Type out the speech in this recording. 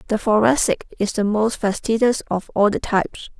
The thoracic is the most fastidious of all the types.